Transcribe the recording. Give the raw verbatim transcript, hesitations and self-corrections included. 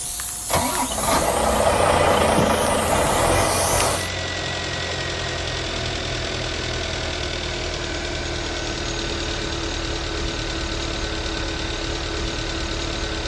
(no speech)